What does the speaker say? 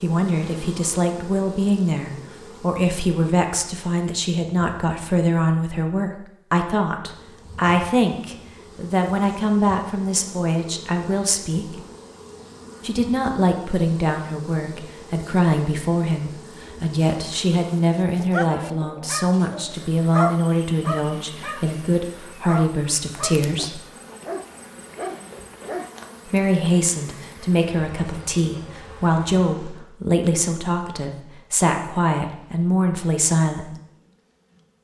He wondered if he disliked Will being there, or if he were vexed to find that she had not got further on with her work. I think that when I come back from this voyage, I will speak. She did not like putting down her work and crying before him, and yet she had never in her life longed so much to be alone in order to indulge in a good, hearty burst of tears. Mary hastened to make her a cup of tea, while Job, lately so talkative, sat quiet and mournfully silent.